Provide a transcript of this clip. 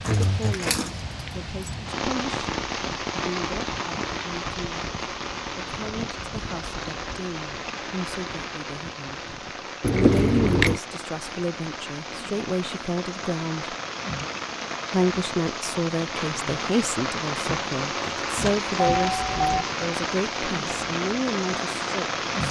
Distressful adventure, straightway she fell to the ground. Languished knights saw their case, they hastened to their succour. So for their rescue there was a great peace, and many a mighty stroke